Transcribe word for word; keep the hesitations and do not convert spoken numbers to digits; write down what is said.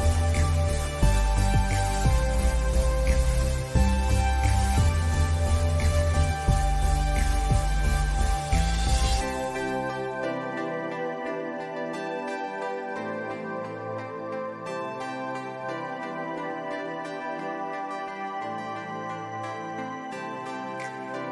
(no speech)